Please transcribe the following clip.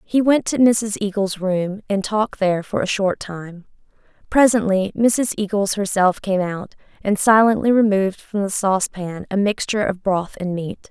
He went to Mrs. Eagles' room and talked there for a short time. Presently, Mrs. Eagles herself came out and silently removed from the saucepan a mixture of broth and meat.